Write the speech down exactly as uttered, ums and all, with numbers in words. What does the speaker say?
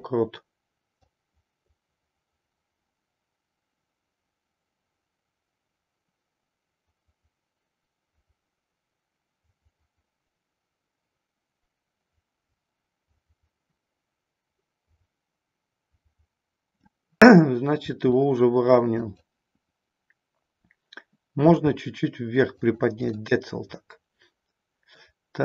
Круто. Значит, его уже выравниваем. Можно чуть-чуть вверх приподнять децл так.